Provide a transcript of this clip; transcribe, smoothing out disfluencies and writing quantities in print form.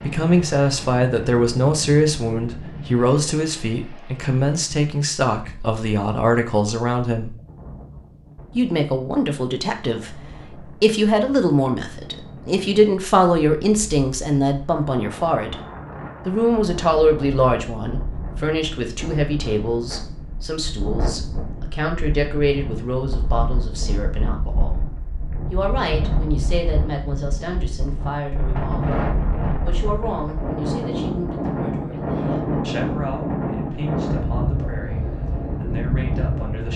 Becoming satisfied that there was no serious wound, he rose to his feet and commenced taking stock of the odd articles around him. You'd make a wonderful detective if you had a little more method, if you didn't follow your instincts and that bump on your forehead. The room was a tolerably large one, furnished with 2 heavy tables, some stools, a counter decorated with rows of bottles of syrup and alcohol. You are right when you say that Mademoiselle Stangerson fired her revolver, but you are wrong when you say that she wounded the murderer in the head. Chaparral made a pitched upon the prairie, and there reined up under the